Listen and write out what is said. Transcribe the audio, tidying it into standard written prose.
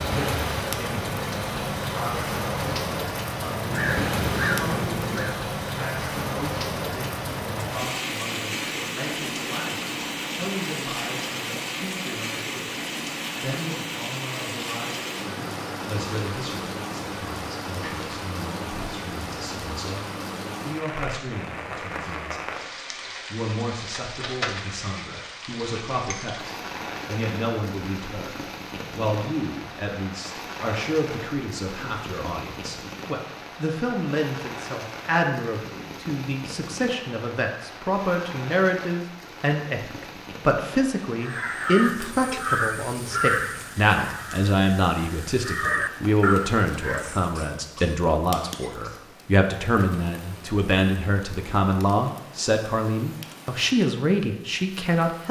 You are more susceptible than Cassandra, who was a prophetess, and yet no one believed her. While you, at least, are sure of the credence of half your audience. Well, the film lends itself admirably to the succession of events proper to narrative and epic, but physically impracticable on the stage. Now, as I am not egotistical, we will return to our comrades and draw lots for her. You have determined, then, to abandon her to the common law, said Carlini? Oh, she is radiant. She cannot help